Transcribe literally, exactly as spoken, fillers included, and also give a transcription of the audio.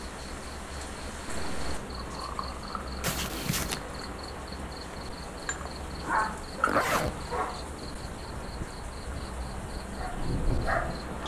(no speech)